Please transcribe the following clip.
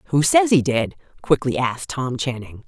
"Who says he did?" quickly asked Tom Channing.